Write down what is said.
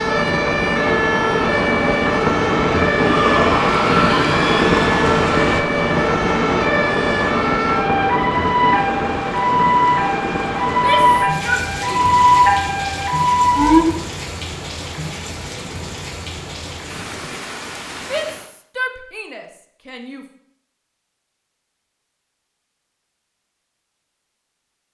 Can you